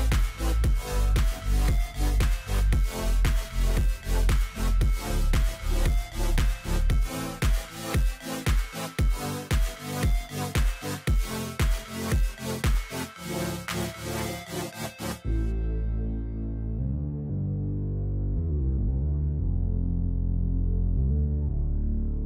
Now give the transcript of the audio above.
(no speech)